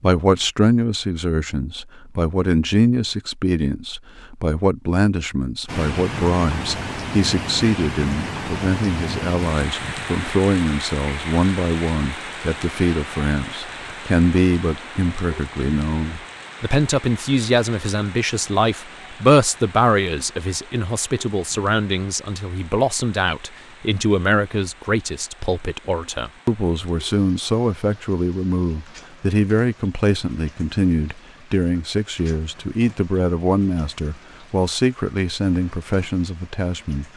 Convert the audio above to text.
By what strenuous exertions, by what ingenious expedients, by what blandishments, by what bribes, he succeeded in preventing his allies from throwing themselves one by one at the feet of France, can be but imperfectly known. The pent-up enthusiasm of his ambitious life burst the barriers of his inhospitable surroundings until he blossomed out into America's greatest pulpit orator. Scruples were soon so effectually removed that he very complacently continued, during 6 years, to eat the bread of one master, while secretly sending professions of attachment